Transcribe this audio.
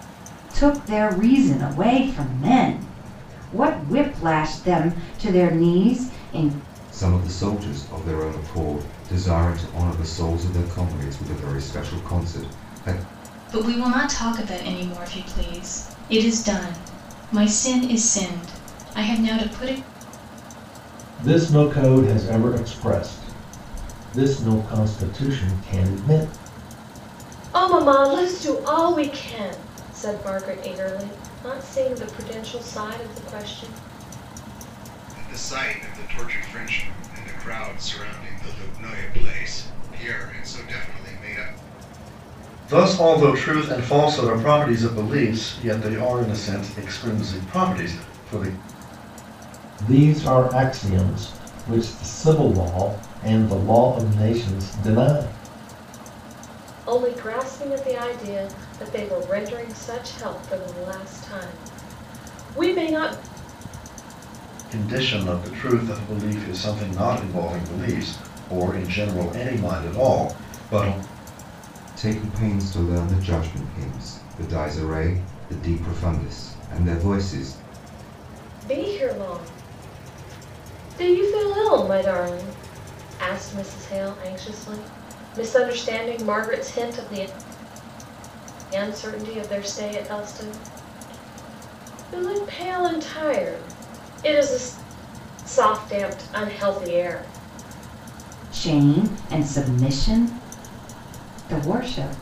took their reason away from men. What whiplashed them to their knees in... Some of the soldiers of their own accord, desiring to honor the souls of their comrades with a very special concert, had... But we will not talk of that any more, if you please. It is done. My sin is sinned. I have now to put it... This no code has ever expressed. This no constitution can admit. Oh, Mama, let's do all we can, said Margaret eagerly, not seeing the prudential side of the question. At the sight of the tortured Frenchman and the crowd surrounding the Lugnoye place, Pierre had so definitely made up. Thus, although truth and falsehood are properties of beliefs, yet they are, in a sense, extrinsic properties for the... These are axioms which the civil law and the law of nations deny. Only grasping at the idea that they were rendering such help for the last time. We may not... Condition of the truth of a belief is something not involving beliefs, or in general any mind at all, but... Taking pains to learn the judgment hymns, the Dies Irae, the De Profundis, and their voices. Be here long. Do you feel ill, my darling? Asked Mrs. Hale anxiously, misunderstanding Margaret's hint of the uncertainty of their stay at Helston. You look pale and tired. It is a soft, damped, unhealthy air. Shame and submission. The worship